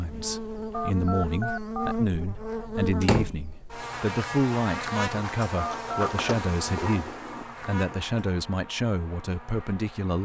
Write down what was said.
times, in the morning, at noon, and in the evening, that the full light might uncover what the shadows had hid, and that the shadows might show what a perpendicular